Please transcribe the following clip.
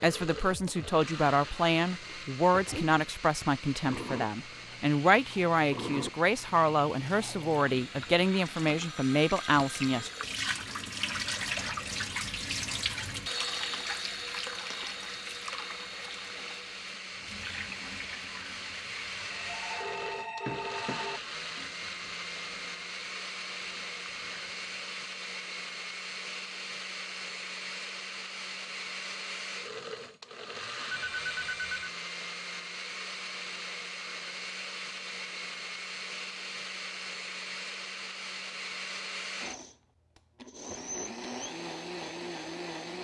As for the persons who told you about our plan, words cannot express my contempt for them. And right here I accuse Grace Harlow and her sorority of getting the information from Mabel Allison yesterday.